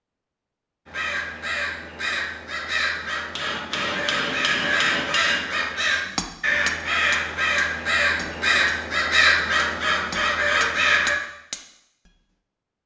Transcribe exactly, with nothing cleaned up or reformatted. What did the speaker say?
(no speech)